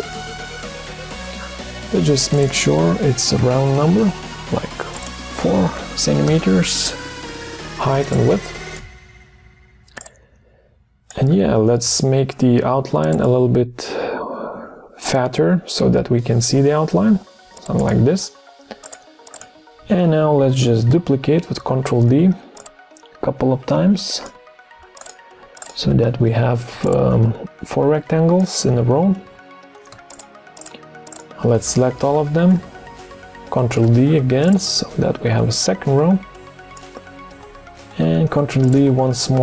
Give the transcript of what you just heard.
But just make sure it's a round number, like 4 centimeters height and width. And yeah, let's make the outline a little bit fatter so that we can see the outline, something like this. And now let's just duplicate with Ctrl D a couple of times so that we have 4 rectangles in a row. Let's select all of them, Ctrl D again so that we have a second row, and Ctrl D once more